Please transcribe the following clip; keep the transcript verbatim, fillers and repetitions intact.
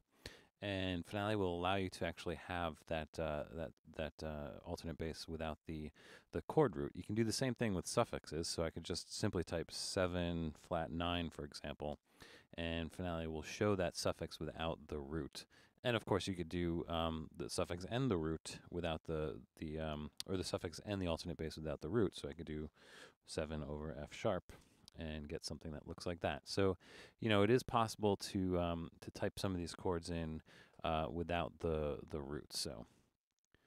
And Finale will allow you to actually have that uh, that that uh, alternate base without the the chord root. You can do the same thing with suffixes. So I could just simply type seven flat nine, for example, and Finale will show that suffix without the root. And of course, you could do um, the suffix and the root without the the um, or the suffix and the alternate base without the root. So I could do seven over F sharp and get something that looks like that. So, you know, it is possible to um, to type some of these chords in uh, without the the roots. So.